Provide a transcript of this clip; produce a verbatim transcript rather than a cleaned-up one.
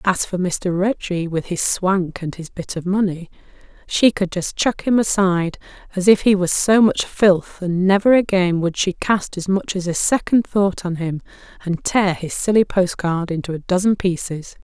As for Mister Reggie, with his swank and his bit of money, she could just chuck him aside as if he was so much filth, and never again would she cast as much as a second thought on him and tear his silly postcard into a dozen pieces.